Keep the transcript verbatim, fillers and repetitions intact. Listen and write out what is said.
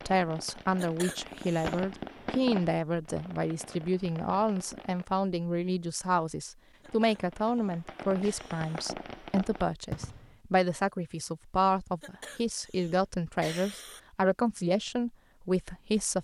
terrors under which he labored, he endeavored, by distributing alms and founding religious houses, to make atonement for his crimes, and to purchase, by the sacrifice of part of his ill-gotten treasures, a reconciliation with his